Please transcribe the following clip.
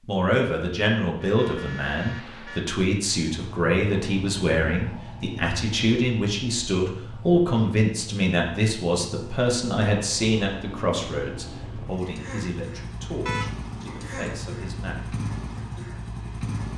Moreover, the general build of the man, the tweed suit of grey that he was wearing, the attitude in which he stood, all convinced me that this was the person I had seen at the crossroads, holding his electric torch to the face of his man.